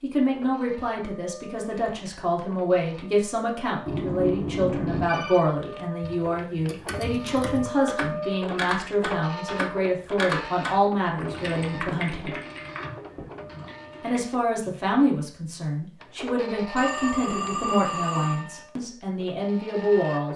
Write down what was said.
He could make no reply to this because the Duchess called him away to give some account to Lady Chiltern about Goarly and the URU, Lady Chiltern's husband being a master of hounds and a great authority upon all matters relating to hunting. And as far as the family was concerned, she would have been quite contented with the Morton alliance and the enviable laurels